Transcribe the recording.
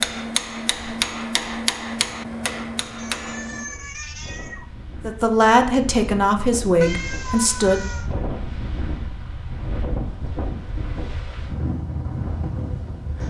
that the lad had taken off his wig and stood